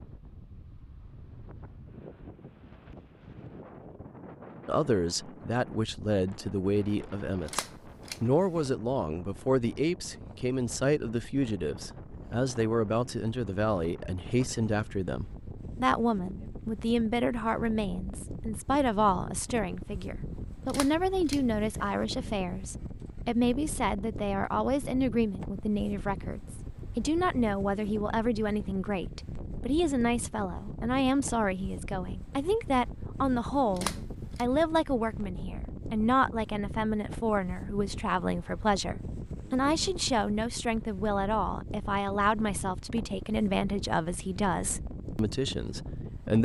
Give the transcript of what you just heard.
Others that which led to the Wadi of Emmet. Nor was it long before the apes came in sight of the fugitives, as they were about to enter the valley, and hastened after them. That woman, with the embittered heart, remains, in spite of all, a stirring figure. But whenever they do notice Irish affairs, it may be said that they are always in agreement with the native records. I do not know whether he will ever do anything great, but he is a nice fellow, and I am sorry he is going. I think that, on the whole, I live like a workman here, and not like an effeminate foreigner who is traveling for pleasure. And I should show no strength of will at all if I allowed myself to be taken advantage of as he does. And